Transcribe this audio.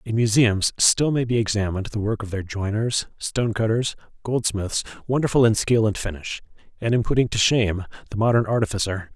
In museums, still may be examined the work of their joiners, stonecutters, goldsmiths, wonderful in skill and finish, and in putting to shame the modern artificer,